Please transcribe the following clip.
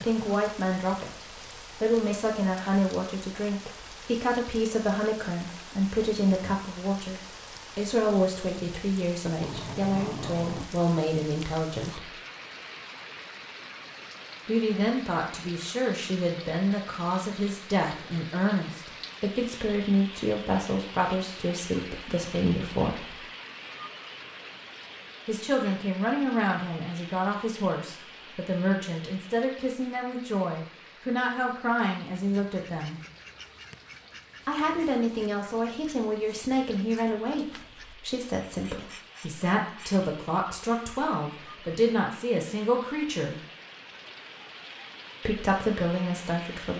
Think white man drop it. Little Missa can have honey water to drink. He cut a piece of the honeycomb and put it in the cup of water. Israel was 23 years of age, yellow, tall, well-made and intelligent. Beauty then thought to be sure she had been the cause of his death in earnest. The good spirit moved 3 of Basil's brothers to sleep the spring before. His children came running around him as he got off his horse, but the merchant, instead of kissing them with joy, could not help crying as he looked at them. "I hadn't anything else, so I hit him with your snake and he ran away," she said simply. He sat till the clock struck 12, but did not see a single creature. Picked up the building and started for